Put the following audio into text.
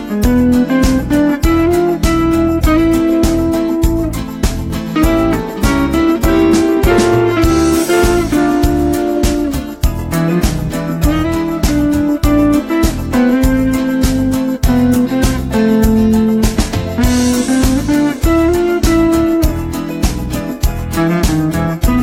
(no speech)